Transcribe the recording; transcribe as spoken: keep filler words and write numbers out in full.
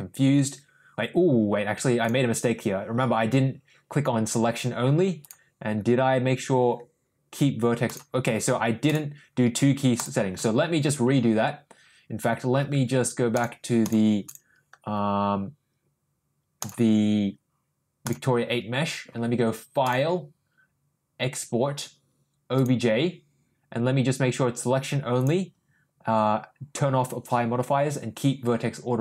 confused. Wait, ooh, wait, actually, I made a mistake here. Remember, I didn't click on selection only. And did I make sure keep vertex? Okay, so I didn't do two key settings. So let me just redo that. In fact, let me just go back to the um, the Victoria eight mesh, and let me go File, Export, O B J, and let me just make sure it's selection only. Uh, turn off apply modifiers and keep vertex order.